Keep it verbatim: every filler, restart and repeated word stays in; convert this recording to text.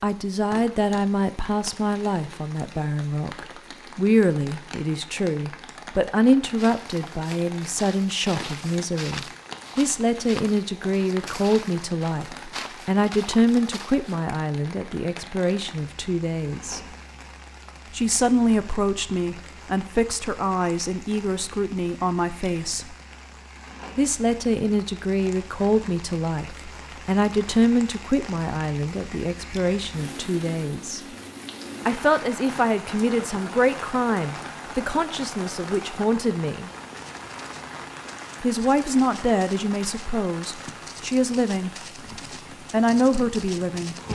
I desired that I might pass my life on that barren rock, wearily, it is true, but uninterrupted by any sudden shock of misery. This letter in a degree recalled me to life, and I determined to quit my island at the expiration of two days. She suddenly approached me and fixed her eyes in eager scrutiny on my face. This letter in a degree recalled me to life, and I determined to quit my island at the expiration of two days. I felt as if I had committed some great crime, the consciousness of which haunted me. His wife is not dead, as you may suppose. She is living, and I know her to be living.